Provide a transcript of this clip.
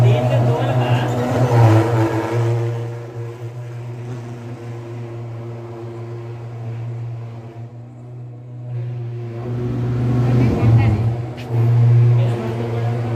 (no speech)